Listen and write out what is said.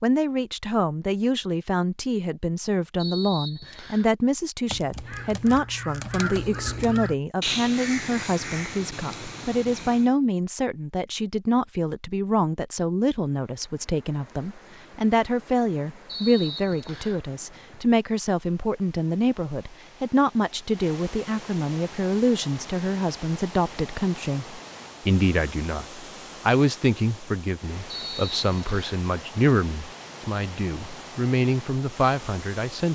When they reached home, they usually found tea had been served on the lawn, and that Mrs. Touchette had not shrunk from the extremity of handing her husband his cup. But it is by no means certain that she did not feel it to be wrong that so little notice was taken of them, and that her failure, really very gratuitous, to make herself important in the neighborhood, had not much to do with the acrimony of her allusions to her husband's adopted country. Indeed I do not. I was thinking, forgive me, of some person much nearer me, my due, remaining from the 500 I sent